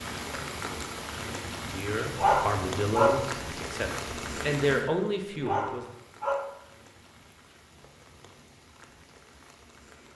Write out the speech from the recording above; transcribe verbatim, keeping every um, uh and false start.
deer, armadillo, et cetera. And they're only fueled with